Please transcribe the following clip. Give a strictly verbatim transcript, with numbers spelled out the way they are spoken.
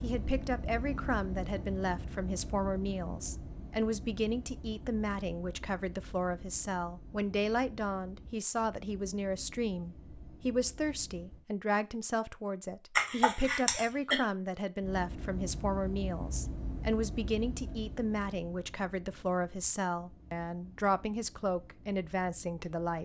He had picked up every crumb that had been left from his former meals, and was beginning to eat the matting which covered the floor of his cell. When daylight dawned he saw that he was near a stream. He was thirsty, and dragged himself towards it. He had picked up every crumb that had been left from his former meals, and was beginning to eat the matting which covered the floor of his cell, and dropping his cloak and advancing to the light.